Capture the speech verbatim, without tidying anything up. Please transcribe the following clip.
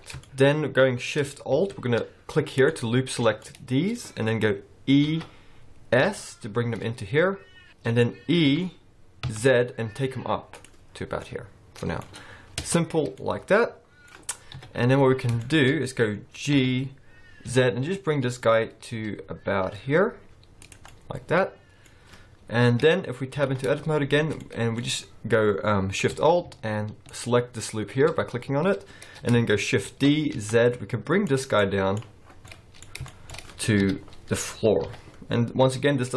Then going Shift Alt, we're going to click here to loop select these, and then go E, S to bring them into here, and then E, Z, and take them up to about here for now. Simple like that. And then what we can do is go G, Z, and just bring this guy to about here, like that. And then if we tab into edit mode again, and we just go um, Shift Alt and select this loop here by clicking on it, and then go Shift D, Z, we can bring this guy down to the floor. And once again, this